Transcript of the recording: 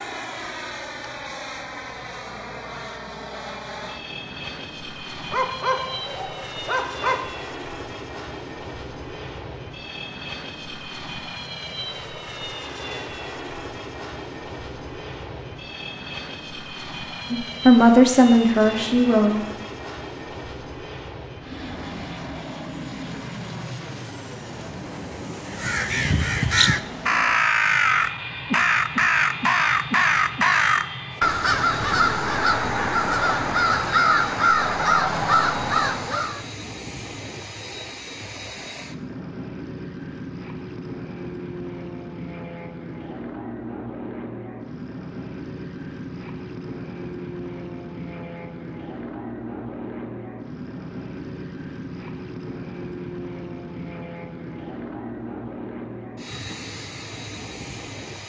Her mother summoned her, Shiro.